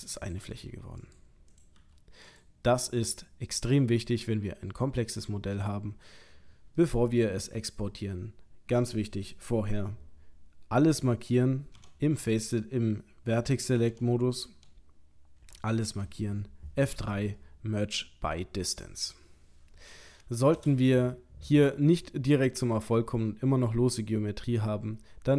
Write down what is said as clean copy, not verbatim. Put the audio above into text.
Es ist eine Fläche geworden. Das ist extrem wichtig, wenn wir ein komplexes Modell haben, bevor wir es exportieren. Ganz wichtig, vorher alles markieren im Vertex Select Modus. Alles markieren. F3 Merge by Distance. Sollten wir hier nicht direkt zum Erfolg kommen und immer noch lose Geometrie haben, dann